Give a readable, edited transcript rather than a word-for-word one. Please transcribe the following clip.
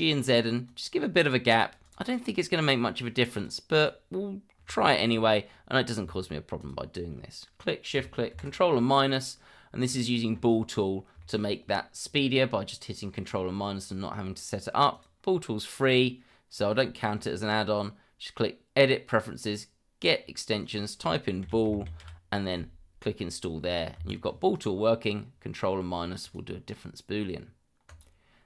GNZ, just give a bit of a gap. I don't think it's going to make much of a difference, but we'll try it anyway, and it doesn't cause me a problem by doing this. Click, shift click, control and minus, and this is using ball tool to make that speedier by just hitting control and minus and not having to set it up. Ball tool's free, so I don't count it as an add-on. Just click edit preferences, get extensions, type in ball, and then click install there. And you've got ball tool working. Control and minus will do a difference boolean.